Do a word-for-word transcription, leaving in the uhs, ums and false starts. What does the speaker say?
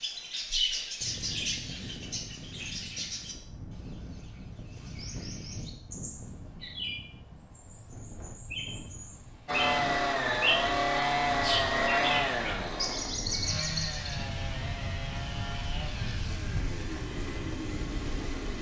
(no speech)